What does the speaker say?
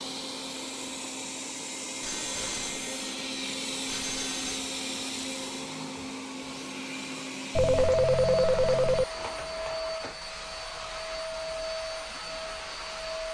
(no speech)